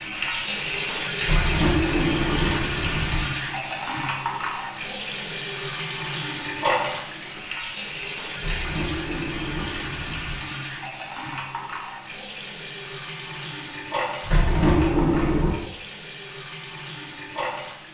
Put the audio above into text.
(no speech)